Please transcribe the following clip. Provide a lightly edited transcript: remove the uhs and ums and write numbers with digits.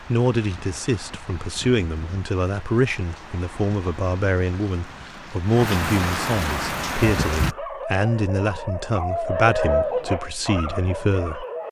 nor did he desist from pursuing them until an apparition in the form of a barbarian woman of more than human size appeared to him, and in the Latin tongue forbade him to proceed any further.